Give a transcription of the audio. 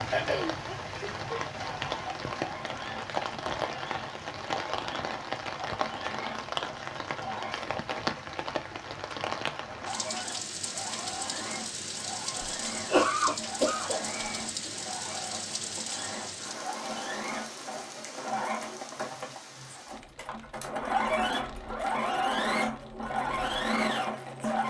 (no speech)